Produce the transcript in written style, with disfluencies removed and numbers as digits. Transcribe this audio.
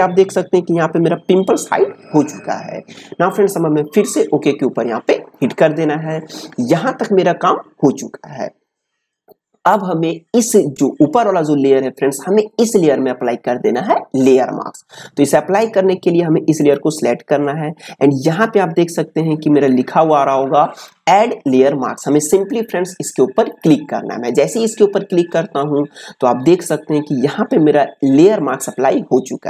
आप देख सकते हैं कि यहाँ पे मेरा पिंपल्स हाइड हो चुका है। नाउ फ्रेंड्स हमें फिर से ओके के ऊपर यहाँ पे हिट कर देना है। यहाँ तक मेरा काम हो चुका है। अब हमें इस जो ऊपर वाला जो लेयर है फ्रेंड्स, हमें इस लेयर में अप्लाई कर देना है लेयर मास्क। तो इसे अप्लाई करने के लिए हमें इस लेयर को सिलेक्ट करना है एंड यहाँ पे आप देख सकते हैं कि मेरा लिखा हुआ आ रहा होगा ऐड लेयर मार्क्स। हमें सिंपली फ्रेंड्स इसके ऊपर क्लिक करना है। मैं जैसे ही इसके ऊपर क्लिक करता हूं तो आप देख सकते हैं कि यहाँ पे मेरा लेयर मार्क्स अप्लाई हो चुका है।